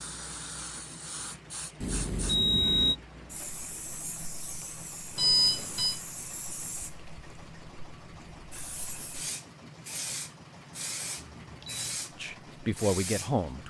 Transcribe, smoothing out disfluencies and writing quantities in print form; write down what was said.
Before we get home.